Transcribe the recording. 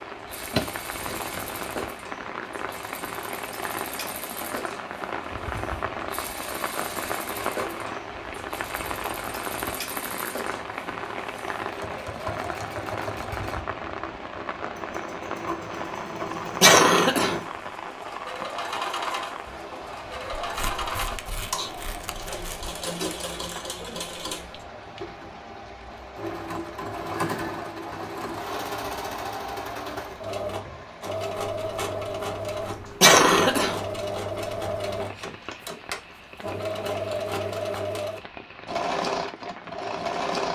(no speech)